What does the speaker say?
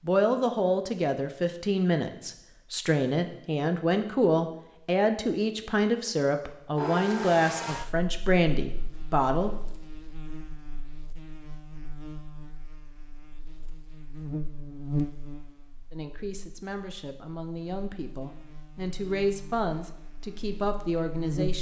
Boil the whole together 15 minutes, strain it, and, when cool, add to each pint of syrup a wineglass of French brandy, bottle. And increase its membership among the young people, and to raise funds to keep up the organization.